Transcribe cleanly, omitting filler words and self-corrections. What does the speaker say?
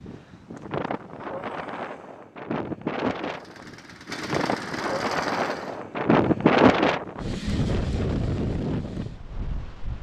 (no speech)